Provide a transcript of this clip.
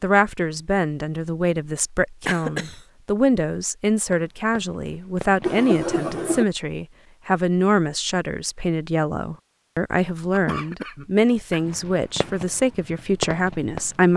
The rafters bend under the weight of this brick kiln. The windows, inserted casually, without any attempt at symmetry, have enormous shutters painted yellow. I have learned many things which, for the sake of your future happiness, I